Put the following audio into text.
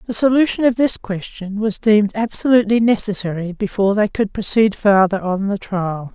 The solution of this question was deemed absolutely necessary before they could proceed farther on the trial.